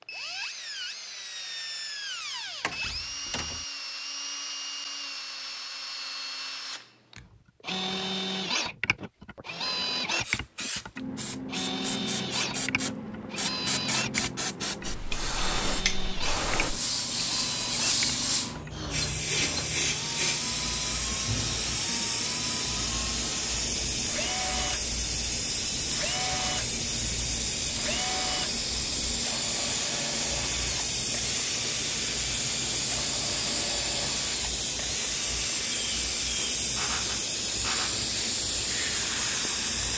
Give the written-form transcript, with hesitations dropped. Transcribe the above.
(no speech)